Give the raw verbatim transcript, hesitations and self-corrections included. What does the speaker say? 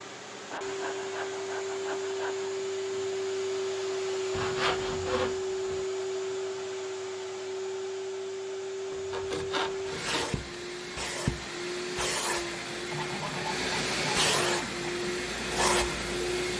(no speech)